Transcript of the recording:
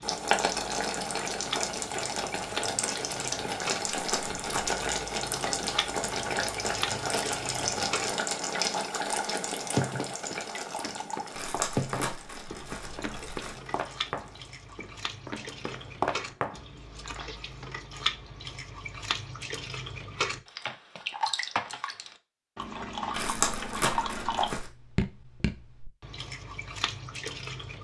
(no speech)